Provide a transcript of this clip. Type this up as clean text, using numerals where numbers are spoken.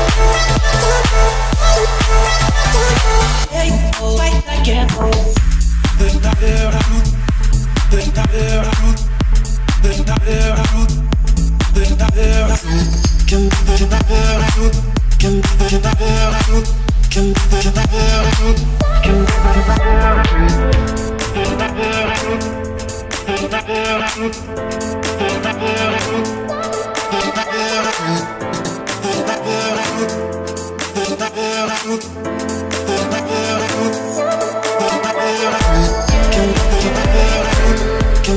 (no speech)